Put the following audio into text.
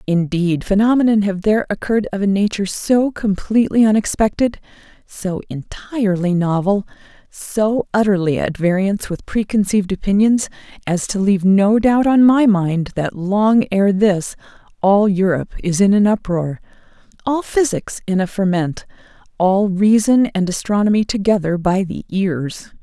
Indeed, phenomena have there occurred of a nature so completely unexpected, so entirely novel, so utterly at variance with preconceived opinions, as to leave no doubt on my mind that long ere this all Europe is in an uproar, all physics in a ferment, all reason and astronomy together by the ears.